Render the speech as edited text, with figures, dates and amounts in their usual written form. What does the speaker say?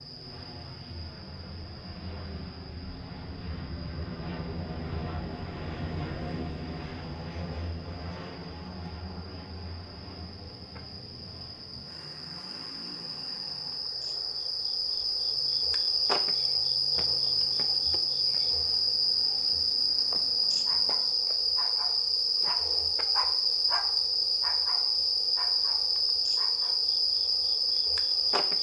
(no speech)